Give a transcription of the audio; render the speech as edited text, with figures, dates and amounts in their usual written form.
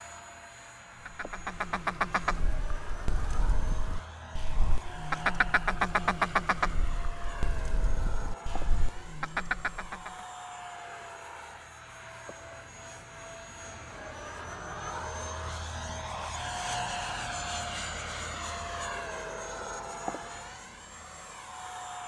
(no speech)